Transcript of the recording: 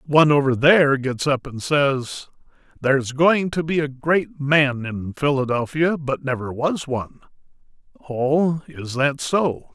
One over there gets up and says, "There's going to be a great man in Philadelphia, but never was one." "Oh, is that so?"